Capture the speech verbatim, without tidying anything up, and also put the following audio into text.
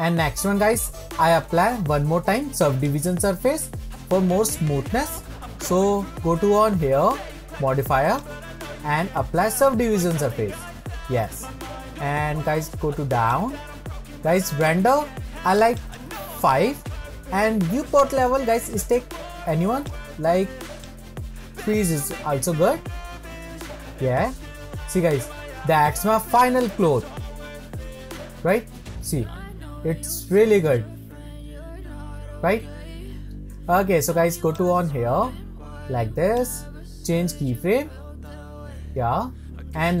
And next one guys, I apply one more time subdivision surface for more smoothness. So go to on here, modifier, and apply subdivision surface. Yes. And guys, go to down. Guys, render, I like five. And viewport level guys, is take anyone, like three is also good. Yeah. See guys, that's my final cloth. Right? See, it's really good. Right? Okay, so guys, go to on here, like this, change keyframe. Yeah. And